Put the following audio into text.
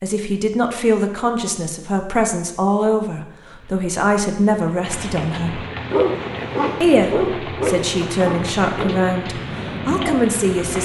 as if he did not feel the consciousness of her presence all over, though his eyes had never rested on her. "Here," said she, turning sharply round. "I'll come and see your sister.